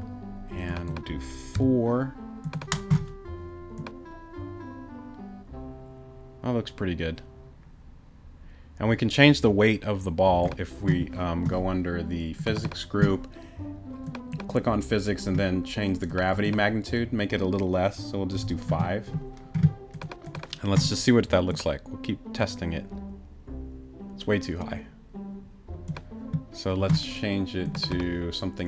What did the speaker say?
And we'll do 4. That looks pretty good. And we can change the weight of the ball if we go under the physics group, click on physics, and then change the gravity magnitude, make it a little less. So we'll just do 5. And let's just see what that looks like. We'll keep testing it. It's way too high. So let's change it to something